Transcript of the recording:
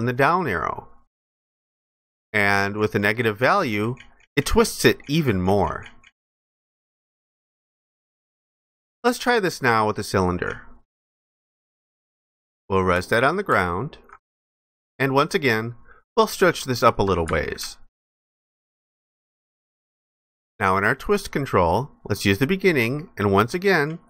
and the down arrow. And with a negative value, it twists it even more. Let's try this now with the cylinder. We'll rest that on the ground, and once again, we'll stretch this up a little ways. Now in our twist control, let's use the beginning, and once again,